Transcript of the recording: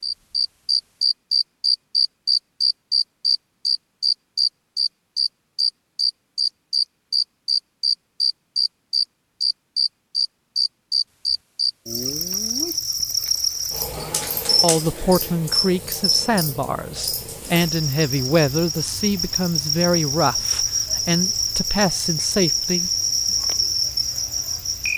All the Portland creeks have sandbars, and in heavy weather the sea becomes very rough, and to pass in safety